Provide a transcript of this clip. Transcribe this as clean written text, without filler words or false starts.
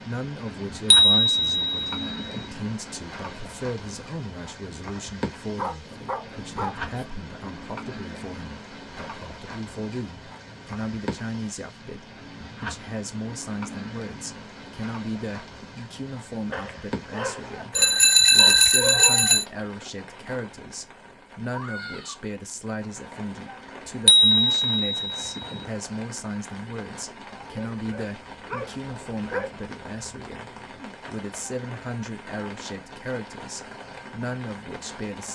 none of which advises what he intends to, but fulfilled his own rash resolution before them, which had happened unprofitably for him, but profitably for thee. Cannot be the Chinese alphabet, which has more signs than words. Cannot be the cuneiform alphabet of Assyria, with its 700 arrow-shaped characters, none of which bear the slightest affinity to the Phoenician letters. It has more signs than words. Cannot be the cuneiform alphabet of Assyria, with its 700 arrow-shaped characters, none of which bear the